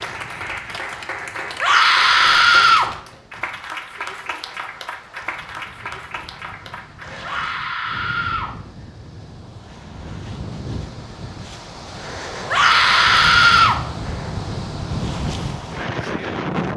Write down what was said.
(no speech)